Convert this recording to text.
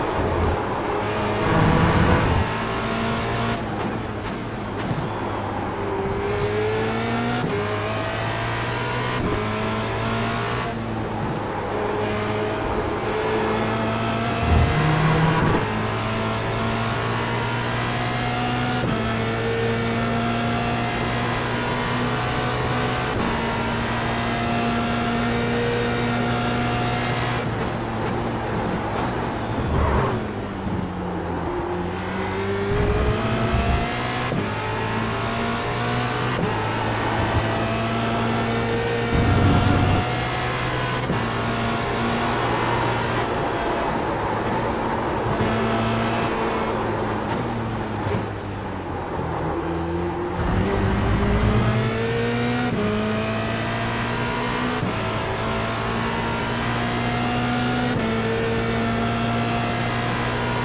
(no speech)